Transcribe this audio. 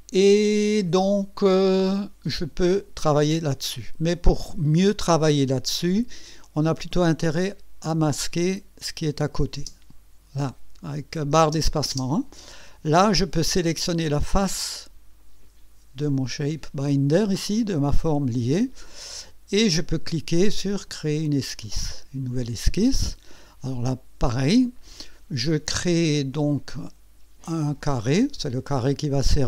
Et donc je peux travailler là-dessus. Mais pour mieux travailler là-dessus, on a plutôt intérêt à masquer ce qui est à côté. Là, avec barre d'espacement. Hein. Là, je peux sélectionner la face de mon shape binder ici, de ma forme liée. Et je peux cliquer sur créer une esquisse, une nouvelle esquisse. Alors là, pareil, je crée donc un carré, c'est le carré qui va servir